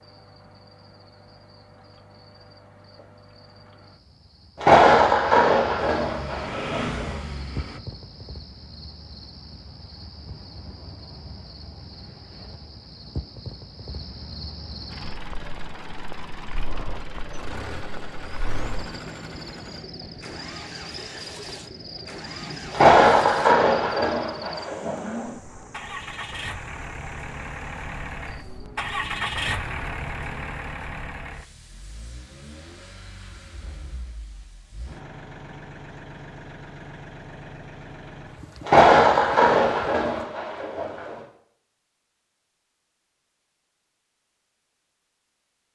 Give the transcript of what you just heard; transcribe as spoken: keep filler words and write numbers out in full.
(no speech)